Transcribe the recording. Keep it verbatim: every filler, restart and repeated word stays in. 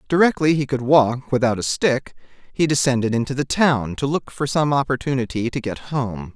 Directly he could walk without a stick, he descended into the town to look for some opportunity to get home.